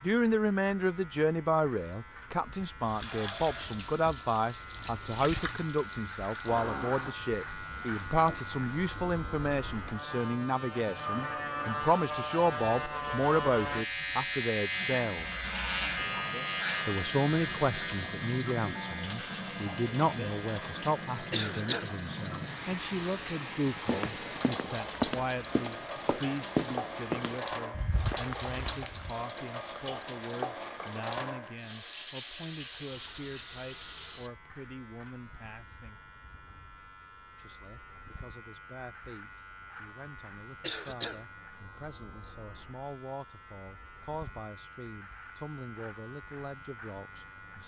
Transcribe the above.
During the remainder of the journey by rail, Captain Spark gave Bob some good advice as to how to conduct himself while aboard the ship. He imparted some useful information concerning navigation and promised to show Bob more about it after they had sailed. There were so many questions that needed answering, he did not know where to stop asking them of himself. And she looked at Duco, who sat quietly, pleased to be sitting with her, and drank his coffee and spoke a word now and again, or pointed to a queer type or a pretty woman passing. Because of his bare feet, he went on a little farther and presently saw a small waterfall caused by a stream tumbling over a little ledge of rocks